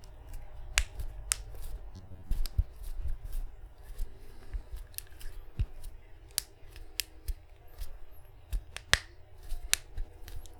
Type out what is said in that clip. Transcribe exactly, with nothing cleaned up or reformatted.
(no speech)